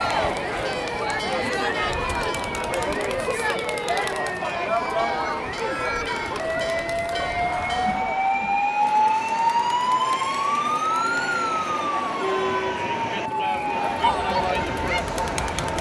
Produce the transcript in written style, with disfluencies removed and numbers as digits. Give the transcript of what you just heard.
(no speech)